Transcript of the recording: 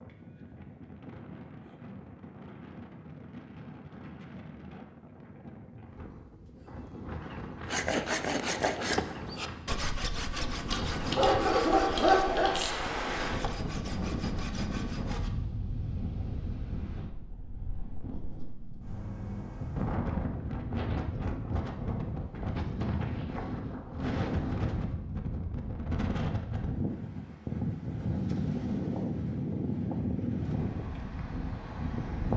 (no speech)